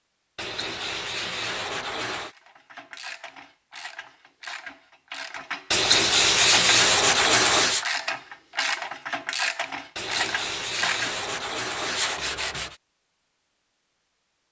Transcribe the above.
(no speech)